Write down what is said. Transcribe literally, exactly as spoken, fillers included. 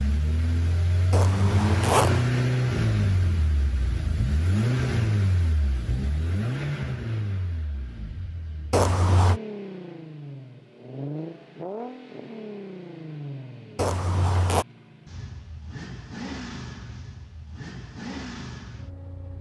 (no speech)